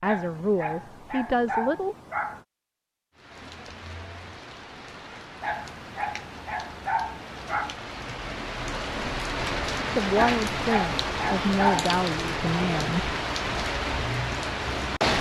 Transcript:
As a rule, he does little. The wild thing of no value to man.